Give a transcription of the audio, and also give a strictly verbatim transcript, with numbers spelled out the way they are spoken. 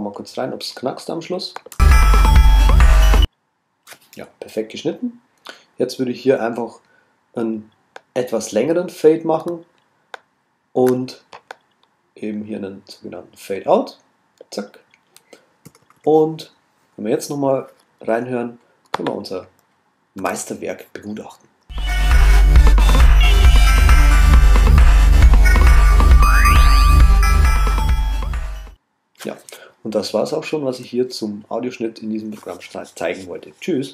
Mal kurz rein, ob es knackst am Schluss. Ja, perfekt geschnitten. Jetzt würde ich hier einfach einen etwas längeren Fade machen und eben hier einen sogenannten Fade Out. Zack. Und wenn wir jetzt nochmal reinhören, können wir unser Meisterwerk begutachten. Ja, und das war es auch schon, was ich hier zum Audioschnitt in diesem Programm zeigen wollte. Tschüss!